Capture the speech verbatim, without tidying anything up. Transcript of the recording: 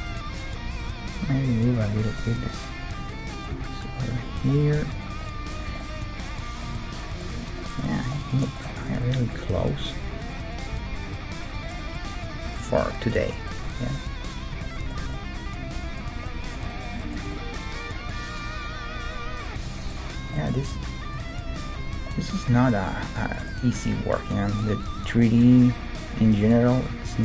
I move a little bit. So here, yeah, I think I'm really close for today. Yeah. Yeah, this this is not a, a easy working on the three D in general. It's